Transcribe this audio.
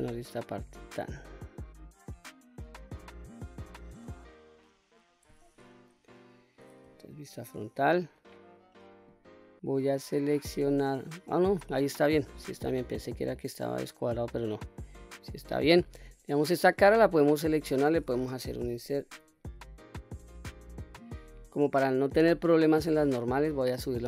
esta partita. Entonces, vista frontal. Voy a seleccionar, no, ahí está bien, sí está bien, pensé que era que estaba descuadrado, pero no, sí está bien. Digamos, esta cara la podemos seleccionar, le podemos hacer un insert. Como para no tener problemas en las normales, voy a subirlo